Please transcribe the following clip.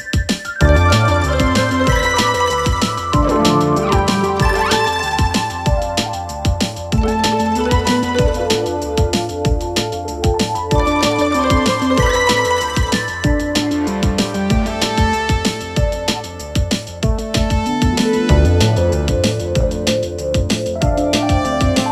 (no speech)